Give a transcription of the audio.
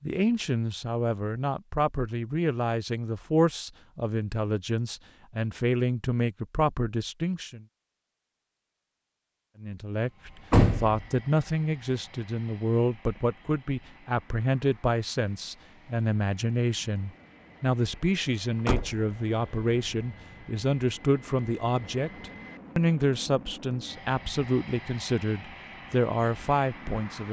The ancients, however, not properly realizing the force of intelligence, and failing to make a proper distinction in intellect, thought that nothing existed in the world but what could be apprehended by sense and imagination. Now the species and nature of the operation is understood from the object. Concerning their substance absolutely considered, there are 5 points of